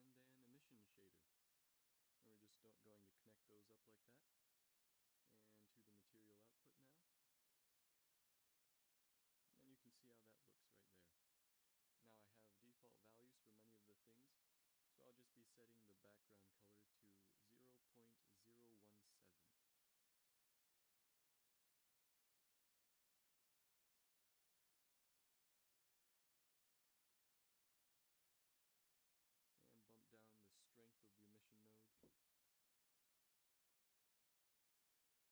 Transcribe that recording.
and an emission shader. And we're just going to connect those up like that. And to the material output now. And you can see how that looks right there. Now I have default values for many of the things, so I'll just be setting the background color to 0.017. And bump down the strength of the emission node.